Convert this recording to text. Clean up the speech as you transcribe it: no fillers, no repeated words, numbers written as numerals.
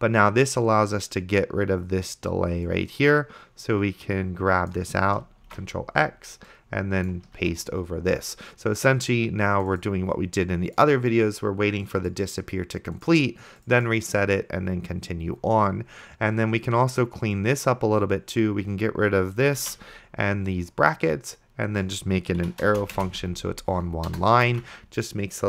But now this allows us to get rid of this delay right here. So we can grab this out, Control X, and then paste over this. So essentially now we're doing what we did in the other videos. We're waiting for the disappear to complete, then reset it, and then continue on. And then we can also clean this up a little bit too. We can get rid of this and these brackets, and then just make it an arrow function so it's on one line. Just makes